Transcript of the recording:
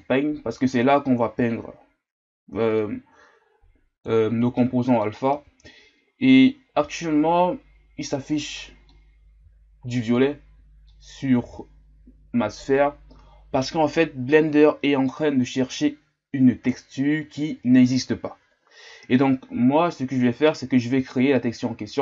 peigne, parce que c'est là qu'on va peindre nos composants alpha. Et actuellement, il s'affiche du violet sur ma sphère, parce qu'en fait Blender est en train de chercher une texture qui n'existe pas. Et donc moi, ce que je vais faire, c'est que je vais créer la texture en question.